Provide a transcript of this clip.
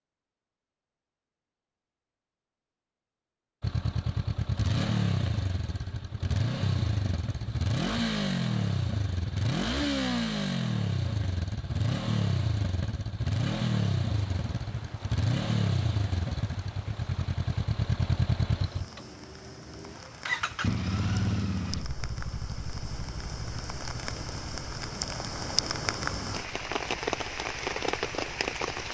(no speech)